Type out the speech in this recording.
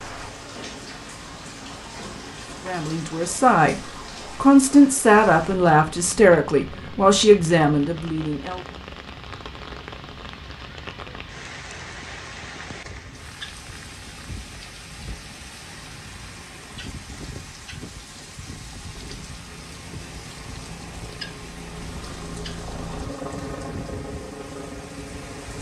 Scrambling to her side, Constance sat up and laughed hysterically while she examined a bleeding elbow.